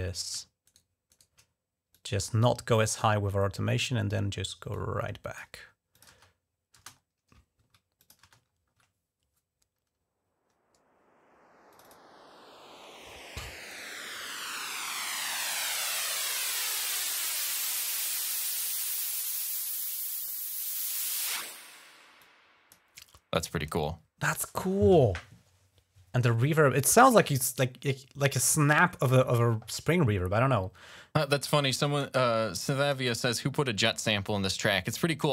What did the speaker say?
this. Just not go as high with our automation and then just go right back. That's pretty cool. That's cool. And the reverb, it sounds like it's like a snap of a spring reverb. I don't know. That's funny. Someone, Savavia says, who put a jet sample in this track? It's pretty cool.